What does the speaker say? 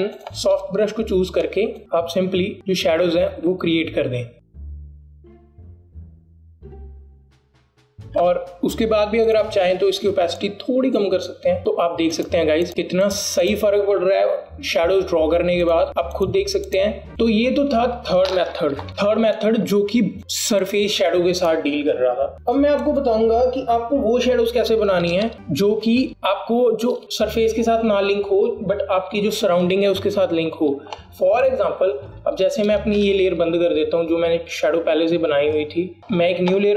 Soft brush को choose करके आप सिंपली जो शैडोज हैं वो क्रिएट कर दें। और उसके बाद भी अगर आप चाहें तो इसकी ओपेसिटी थोड़ी कम कर सकते हैं। तो आप देख सकते हैं गाइस कितना सही फर्क पड़ रहा है शैडोज ड्रॉ करने के बाद, आप खुद देख सकते हैं। तो ये तो था थर्ड मेथड जो कि सरफेस शैडो के साथ डील कर रहा था। अब मैं आपको बताऊंगा कि आपको वो शैडोज कैसे बनानी है जो कि आपको जो सरफेस के साथ ना लिंक हो बट आपकी जो सराउंडिंग है उसके साथ लिंक हो। फॉर एग्जाम्पल अब जैसे मैं अपनी ये लेयर बंद कर देता हूँ जो मैंने शैडो पहले से बनाई हुई थी, मैं एक न्यू लेयर